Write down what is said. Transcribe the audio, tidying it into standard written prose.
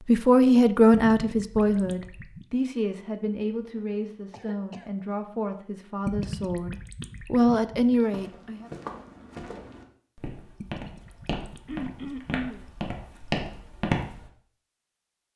Before he had grown out of his boyhood, Theseus had been able to raise the stone and draw forth his father's sword. Well, at any rate,